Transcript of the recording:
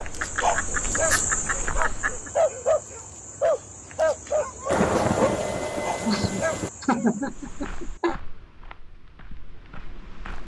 (no speech)